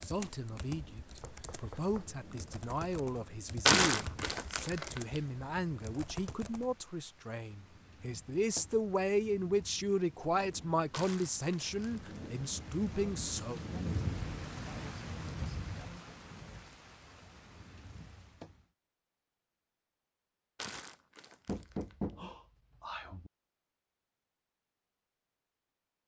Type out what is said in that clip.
The Sultan of Egypt, provoked at this denial of his vizier, said to him in anger which he could not restrain, "Is this the way in which you requite my condescension in stooping so?"